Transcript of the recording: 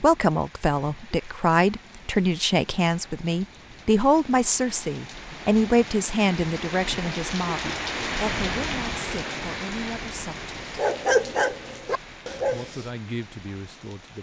"Welcome, old fellow," Dick cried, turning to shake hands with me. "Behold my Circe!" and he waved his hand in the direction of his model. "Ethel will not seek for any other subject." What would I give to be restored to the